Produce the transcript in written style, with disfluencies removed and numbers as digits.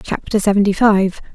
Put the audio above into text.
Chapter 75